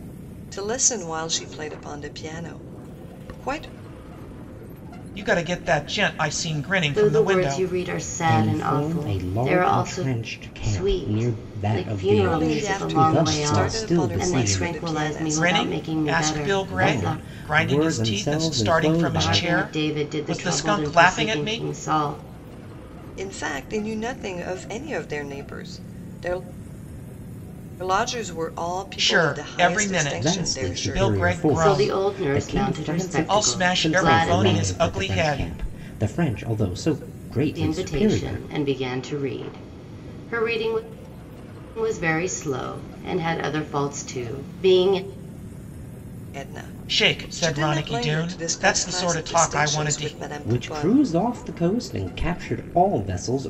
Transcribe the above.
to listen while she played upon the piano. You gotta get that gent I seen grinning from the window. Though the words you read are sad and awful, they are also sweet, like funeral music a long way off, and they tranquilize me without making me better. Asked Bill Gray, grinding his teeth and starting from his chair. Was the skunk laughing at me? In fact, they knew nothing of any of their neighbors. Their lodgers were all people of the highest distinction. Bill Gray groaned. So the old nurse mounted her spectacles. I'll smash every phone in his ugly head. The French, although so greatly superior, and began to read. Her reading was very slow and had other faults too, being Edna. Shake, said Ronicky Doon. That's the sort of talk I wanted to hear. Which cruised off the coast and captured all vessels